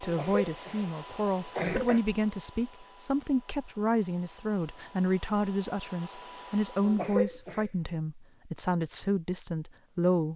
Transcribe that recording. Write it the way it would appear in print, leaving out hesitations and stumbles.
to avoid a scene or quarrel, but when he began to speak, something kept rising in his throat and retarded his utterance, and his own voice frightened him. It sounded so distant, low,